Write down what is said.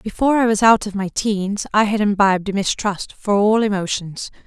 Before I was out of my teens, I had imbibed a mistrust for all emotions.